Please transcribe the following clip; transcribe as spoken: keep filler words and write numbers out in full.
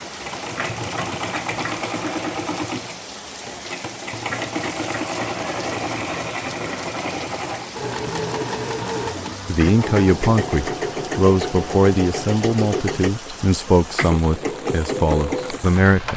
The Inca Yupanqui rose before the assembled multitude and spoke somewhat as follows. America,